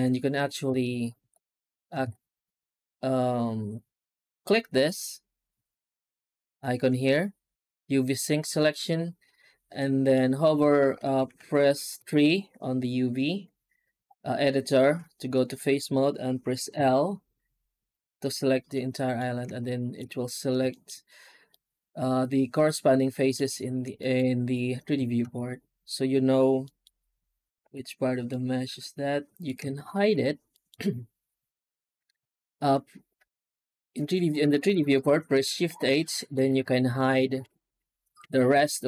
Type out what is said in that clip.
and you can actually click this icon here, UV sync selection, and then hover, press 3 on the UV editor to go to face mode, and press L to select the entire island, and then it will select the corresponding faces in the 3D viewport. So you know which part of the mesh is that. You can hide it. In the 3D viewport, press Shift H, then you can hide the rest